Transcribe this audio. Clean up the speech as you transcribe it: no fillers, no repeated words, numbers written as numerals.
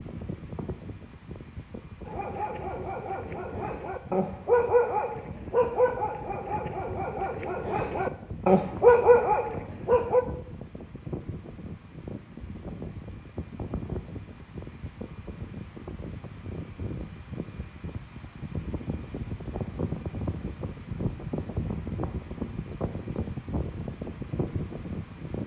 (no speech)